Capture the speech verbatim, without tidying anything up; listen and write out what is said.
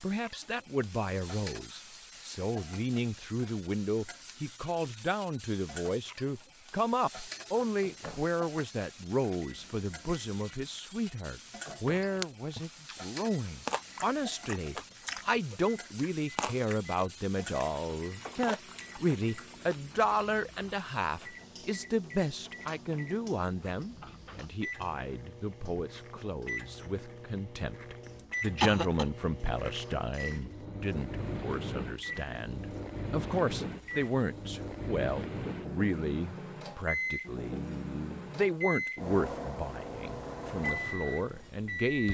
Perhaps that would buy a rose. So, leaning through the window, he called down to the voice to come up. Only where was that rose for the bosom of his sweetheart? Where was it growing? Honestly, I don't really care about them at all. Really, a dollar and a half is the best I can do on them." And he eyed the poet's clothes with contempt. The gentleman from Palestine didn't, of course, understand. Of course, they weren't, well, really, practically, they weren't worth buying from the floor and gazed